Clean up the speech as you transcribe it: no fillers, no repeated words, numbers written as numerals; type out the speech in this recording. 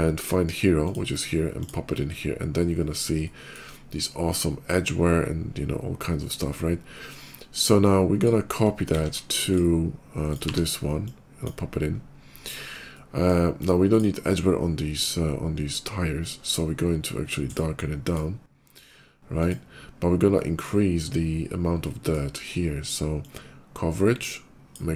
and find hero, which is here, and pop it in here. And then you're going to see these awesome edgeware and, you know, all kinds of stuff, right? So now we're going to copy that to this one. I'll pop it in. Now we don't need edgeware on these tires, so we're going to actually darken it down, right? But we're going to increase the amount of dirt here. So coverage, make